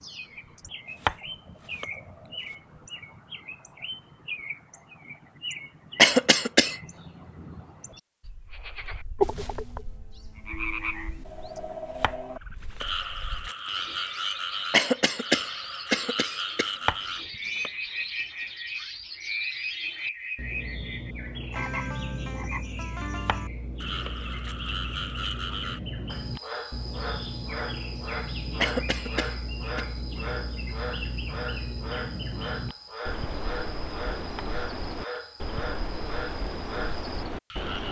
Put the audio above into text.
(no speech)